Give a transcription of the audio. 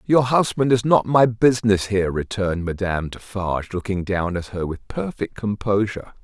"Your husband is not my business here," returned Madame Defarge, looking down at her with perfect composure.